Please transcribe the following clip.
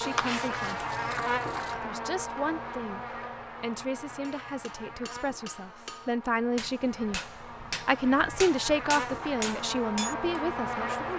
She comes again. There's just one thing. And Teresa seemed to hesitate to express herself. Then finally she continued, I cannot seem to shake off the feeling that she will not be with us much longer.